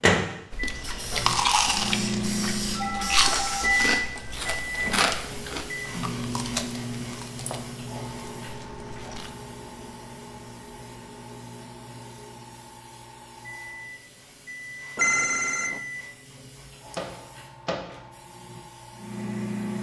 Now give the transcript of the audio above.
(no speech)